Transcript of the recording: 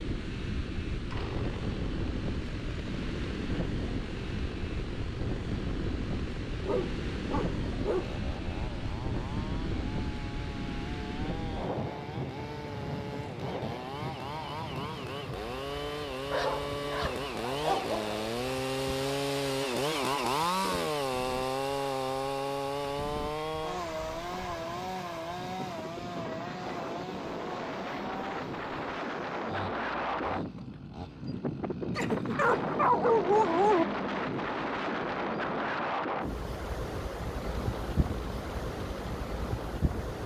(no speech)